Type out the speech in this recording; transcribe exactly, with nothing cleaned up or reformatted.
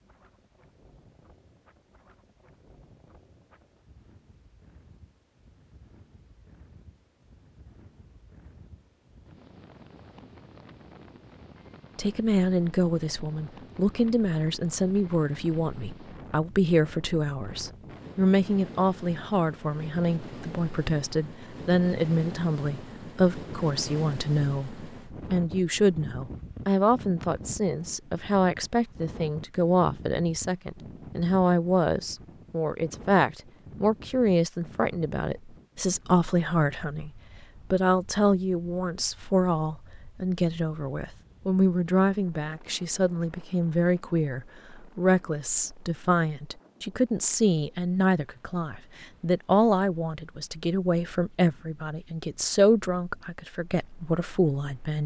Take a man and go with this woman. Look into matters and send me word if you want me. I will be here for two hours. You're making it awfully hard for me, honey, the boy protested, then admitted humbly. Of course you want to know. And you should know. I have often thought since of how I expected the thing to go off at any second, and how I was, or it's a fact, more curious than frightened about it. This is awfully hard, honey, but I'll tell you once for all, and get it over with. When we were driving back, she suddenly became very queer, reckless, defiant. She couldn't see, and neither could Clive, that all I wanted was to get away from everybody and get so drunk I could forget what a fool I'd been.